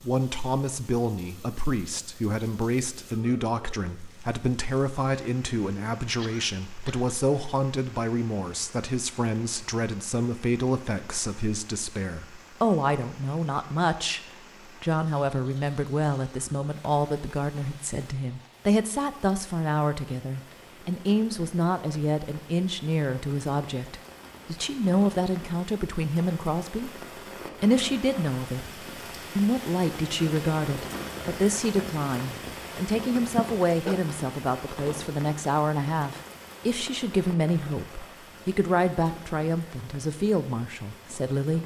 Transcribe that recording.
One Thomas Bilney, a priest who had embraced the new doctrine, had been terrified into an abjuration, but was so haunted by remorse that his friends dreaded some fatal effects of his despair. "Oh, I don't know, not much." John, however, remembered well at this moment all that the gardener had said to him. They had sat thus for an hour together, and Eames was not as yet an inch nearer to his object. Did she know of that encounter between him and Crosby? And if she did know of it, in what light did she regard it? But this he declined, and taking himself away, hid himself about the place for the next hour and a half. If she should give him any hope, he could ride back triumphant as a field marshal, said Lily.